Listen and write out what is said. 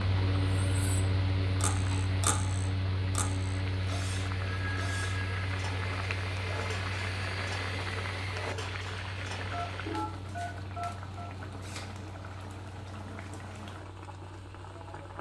(no speech)